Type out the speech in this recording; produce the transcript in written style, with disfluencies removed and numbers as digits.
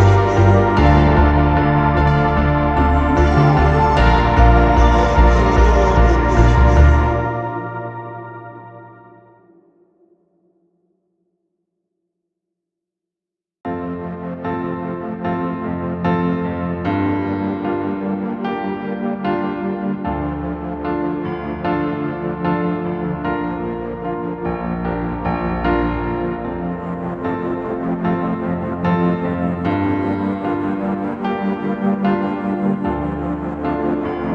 (no speech)